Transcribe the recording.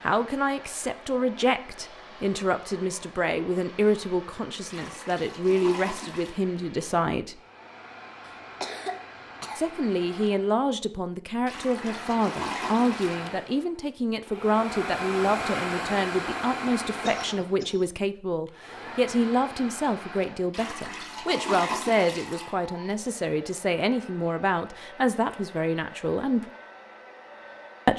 "How can I accept or reject?" interrupted Mr. Bray, with an irritable consciousness that it really rested with him to decide. Secondly, he enlarged upon the character of her father, arguing that even taking it for granted that he loved her in return with the utmost affection of which he was capable, yet he loved himself a great deal better, which Ralph said it was quite unnecessary to say anything more about, as that was very natural, and